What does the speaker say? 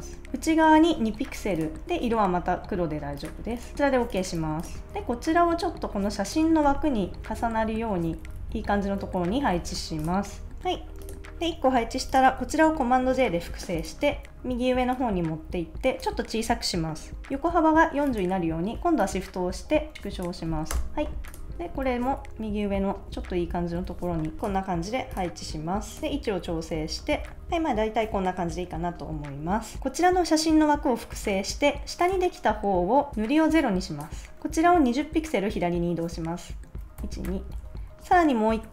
内側に2ピクセルで、色はまた黒で大丈夫です。こちらで OK します。でこちらをちょっとこの写真の枠に重なるようにいい感じのところに配置します。はい。で1個配置したら、こちらをコマンド J で複製して右上の方に持っていってちょっと小さくします。横幅が40になるように今度はシフトを押して縮小します。はい。でこれも右上のちょっといい感じのところにこんな感じで配置します。で位置を調整して、はい、だいたいこんな感じでいいかなと思います。こちらの写真の枠を複製して下にできた方を塗りを0にします。こちらを20ピクセル左に移動します。1、2、さらにもう1